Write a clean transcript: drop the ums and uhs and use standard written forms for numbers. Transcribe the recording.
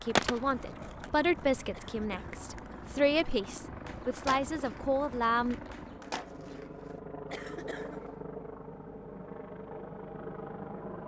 keep till wanted. Buttered biscuits came next, 3 apiece, with slices of cold lamb.